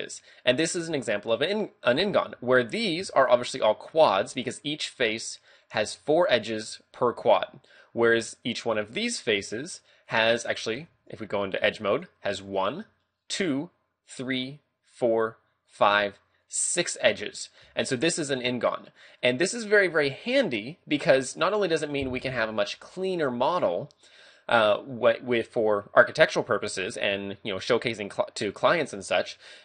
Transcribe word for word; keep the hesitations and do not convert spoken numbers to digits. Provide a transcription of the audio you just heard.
And this is an example of an, an n-gon, where these are obviously all quads because each face has four edges per quad, whereas each one of these faces has actually, if we go into edge mode, has one, two, three, four, five, six edges. And so this is an n-gon. And this is very, very handy because not only does it mean we can have a much cleaner model uh, with, for architectural purposes and, you know, showcasing cl- to clients and such,